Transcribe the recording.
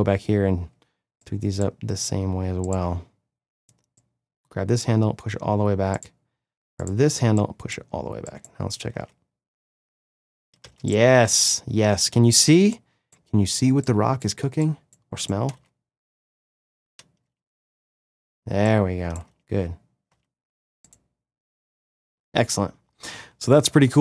Go back here and tweak these up the same way as well. Grab this handle, push it all the way back. Grab this handle, push it all the way back. Now let's check out. Yes, yes. Can you see? Can you see what the rock is cooking or smell? There we go. Good. Excellent. So that's pretty cool.